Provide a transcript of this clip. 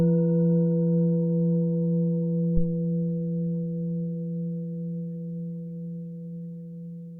(no speech)